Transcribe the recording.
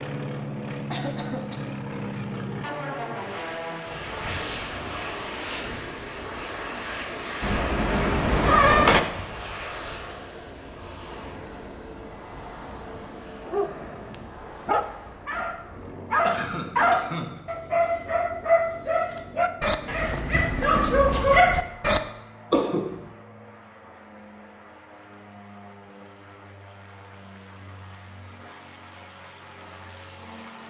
(no speech)